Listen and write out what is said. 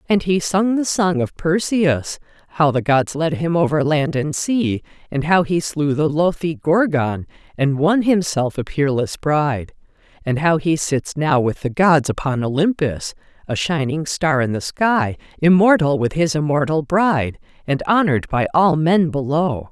And he sung the song of Perseus, how the gods led him over land and sea, and how he slew the loathly Gorgon, and won himself a peerless bride, and how he sits now with the gods upon Olympus, a shining star in the sky, immortal with his immortal bride, and honored by all men below.